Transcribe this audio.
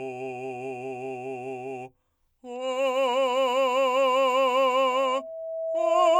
(no speech)